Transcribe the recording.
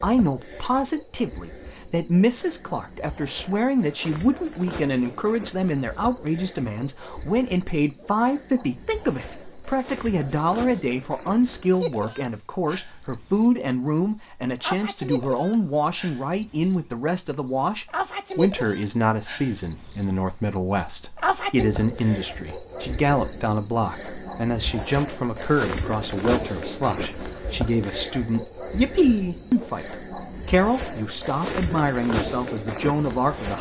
I know positively that Mrs. Clark, after swearing that she wouldn't weaken and encourage them in their outrageous demands, went and paid $5.50. Think of it! Practically $1 a day for unskilled work, and of course, her food and room, and a chance to do her own washing right in with the rest of the wash. Winter is not a season in the North Middle West. It is an industry. She galloped down a block, and as she jumped from a curb across a welter of slush, she gave a student yippee fight. Carol, you stop admiring yourself as the Joan of Arc of the